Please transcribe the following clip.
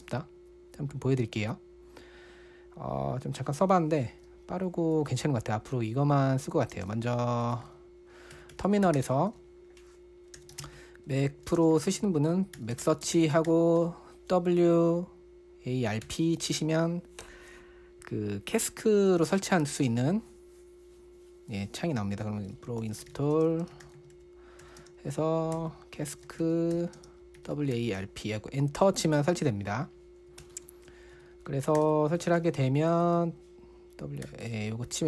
한번 보여드릴게요. 좀 잠깐 써봤는데 빠르고 괜찮은 것 같아요. 앞으로 이것만 쓸 것 같아요. 먼저 터미널에서 맥 프로 쓰시는 분은 맥서치 하고 WARP 치시면 그 캐스크로 설치할 수 있는 창이 나옵니다. 그러면 프로 인스톨 해서 캐스크 WARP 하고 엔터 치면 설치됩니다. 그래서 설치를 하게 되면 요거 치면